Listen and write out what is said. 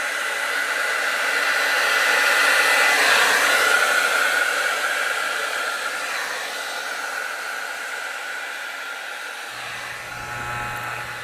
(no speech)